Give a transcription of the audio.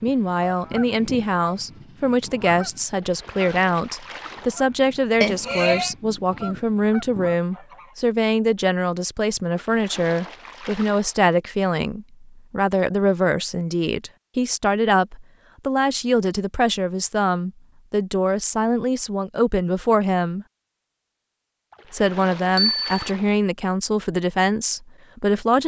Meanwhile, in the empty house, from which the guests had just cleared out, the subject of their discourse was walking from room to room, surveying the general displacement of furniture, with no ecstatic feeling. Rather the reverse, indeed. He started up. The latch yielded to the pressure of his thumb. The door silently swung open before him. Said one of them, after hearing the counsel for the defense, "But if Lodge